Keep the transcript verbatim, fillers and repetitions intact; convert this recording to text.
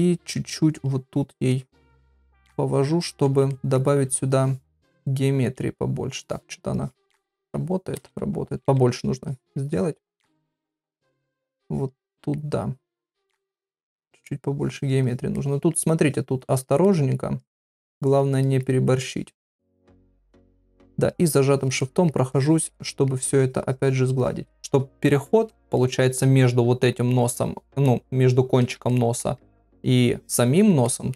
И чуть-чуть вот тут ей повожу, чтобы добавить сюда геометрии побольше. Так, что-то она работает, работает. Побольше нужно сделать. Вот тут, да. Чуть-чуть побольше геометрии нужно. Тут, смотрите, тут осторожненько. Главное не переборщить. Да, и зажатым шифтом прохожусь, чтобы все это опять же сгладить. Чтобы переход, получается, между вот этим носом, ну, между кончиком носа и самим носом